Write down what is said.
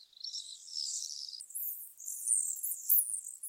(no speech)